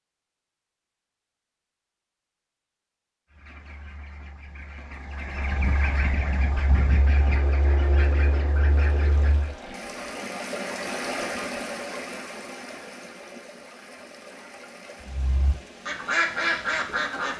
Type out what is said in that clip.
(no speech)